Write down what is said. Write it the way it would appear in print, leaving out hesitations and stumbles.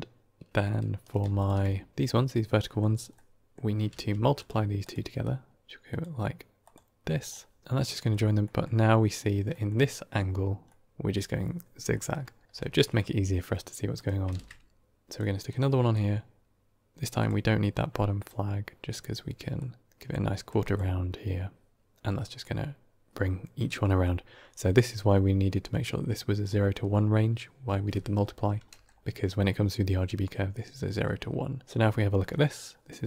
then for these vertical ones, we need to multiply these two together, which will go like this. And that's just going to join them. But now we see that in this angle, we're just going zigzag. So just make it easier for us to see what's going on. So we're going to stick another one on here. This time we don't need that bottom flag, just because we can give it a nice quarter round here. And that's just going to bring each one around. So this is why we needed to make sure that this was a 0 to 1 range, why we did the multiply. Because when it comes through the RGB curve, this is a 0 to 1. So now if we have a look at this, this is